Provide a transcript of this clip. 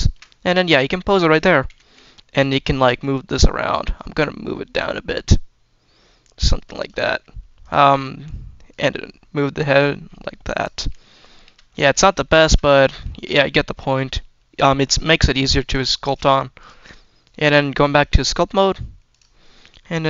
And then, yeah, you can pose it right there. And you can, like, move this around. I'm going to move it down a bit. Something like that. And then move the head like that. Yeah, it's not the best, but yeah, you get the point. It makes it easier to sculpt on. And then going back to sculpt mode. And then